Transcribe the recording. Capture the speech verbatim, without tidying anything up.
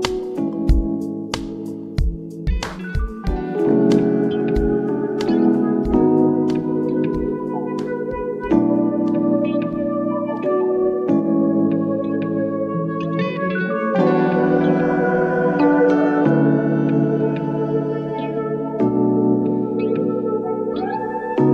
(no speech)